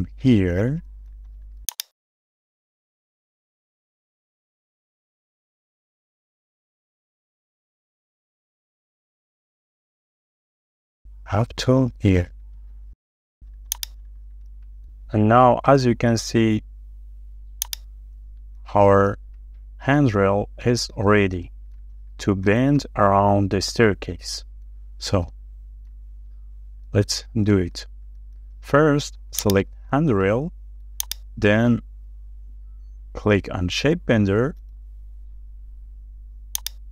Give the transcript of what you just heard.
here. Up to here. And now, as you can see, our handrail is ready to bend around the staircase. So let's do it. First, select handrail, then click on shape bender,